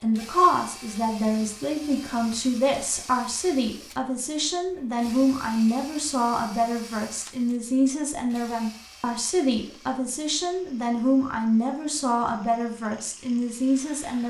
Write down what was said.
And the cause is that there is lately come to this, our city, a physician than whom I never saw a better versed in diseases and their remedies. Our city, a physician than whom I never saw a better versed in diseases and their